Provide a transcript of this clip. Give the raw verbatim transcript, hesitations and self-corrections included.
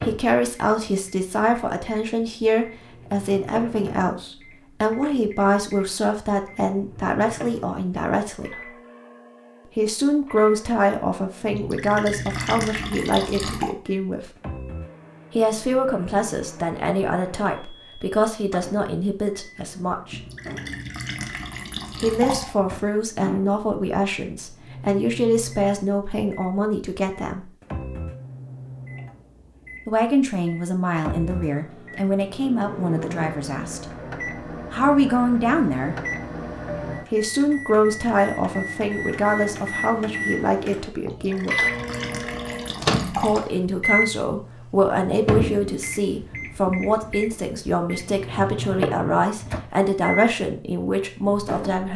He carries out his desire for attention here as in everything else, and what he buys will serve that end directly or indirectly. He soon grows tired of a thing regardless of how much he liked it to begin with. He has fewer complexes than any other type because he does not inhibit as much. He lives for thrills and novel reactions, and usually spares no pain or money to get them. The wagon train was a mile in the rear, and when it came up, one of the drivers asked, "How are we going down there?" He soon grows tired of a thing regardless of how much he liked it to begin with. Called into counsel will enable you to see from what instincts your mistakes habitually arise and the direction in which most of them